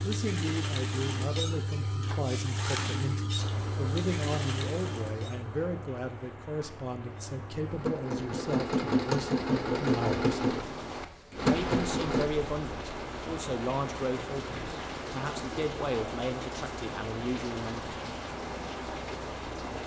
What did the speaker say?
This indeed I do not only complies and protect the interest, for living on in the old way, I am very glad of a correspondent so capable as yourself to reverse the written hours. Ravens seem very abundant, also large grey falcons. Perhaps the dead whales may have attracted an unusual number.